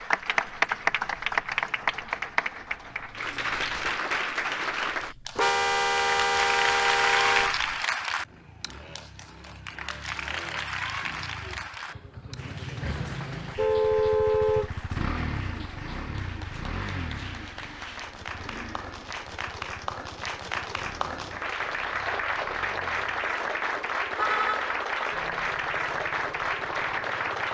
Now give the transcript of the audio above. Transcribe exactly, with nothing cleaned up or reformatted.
(no speech)